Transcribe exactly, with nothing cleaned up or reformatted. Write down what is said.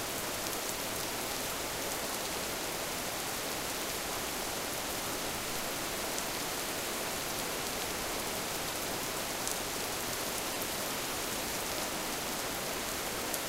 (no speech)